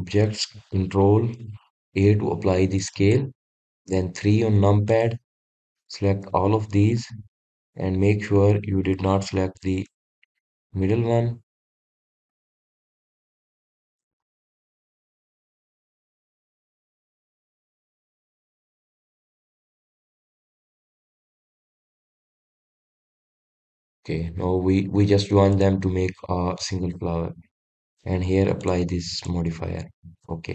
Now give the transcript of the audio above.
Objects control A to apply the scale, then 3 on numpad. Select all of these and make sure you did not select the middle one. Okay, now we just join them to make a single flower, and here apply this modifier. Okay.